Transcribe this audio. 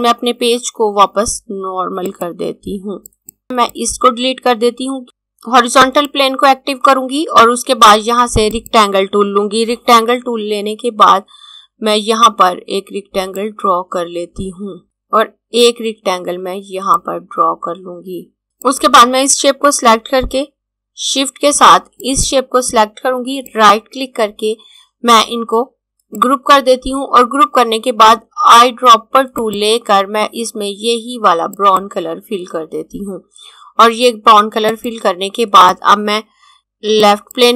मैं अपने पेज को वापस नॉर्मल कर देती हूँ। मैं इसको डिलीट कर देती हूँ। हॉरिजॉन्टल प्लेन को एक्टिव करूंगी और उसके बाद यहाँ से रेक्टेंगल टूल लूंगी। रेक्टेंगल टूल लेने के बाद मैं यहाँ पर एक रेक्टेंगल ड्रॉ कर लेती हूँ और एक रेक्टेंगल मैं यहाँ पर ड्रॉ कर लूंगी। उसके बाद मैं इस शेप को सिलेक्ट करके शिफ्ट के साथ इस शेप को सिलेक्ट करूंगी। राइट क्लिक करके मैं इनको ग्रुप कर देती हूँ और ग्रुप करने के बाद आई ड्रॉपर टूल लेकर मैं इसमें यही वाला ब्राउन कलर फिल कर देती हूँ। और ये ब्राउन कलर फिल करने के बाद अब मैं लेफ्ट प्लेन